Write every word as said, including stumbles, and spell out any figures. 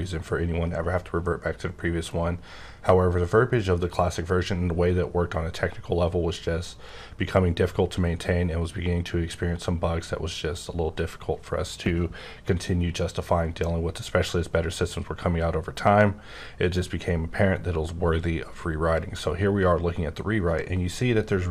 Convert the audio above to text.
reason for anyone to ever have to revert back to the previous one. However, the verbiage of the classic version and the way that it worked on a technical level was just becoming difficult to maintain and was beginning to experience some bugs that was just a little difficult for us to continue justifying dealing with, especially as better systems were coming out over time. It just became apparent that it was worthy of rewriting. So here we are looking at the rewrite, and you see that there's